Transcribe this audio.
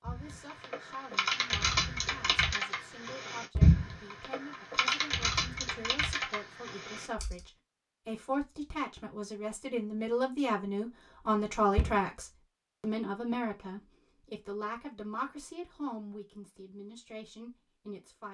All his stuff in Charlie has its symbol object the Department of President Wilson's material support for equal suffrage. A 4th detachment was arrested in the middle of the avenue on the trolley tracks. Women of America. If the lack of democracy at home weakens the administration in its fight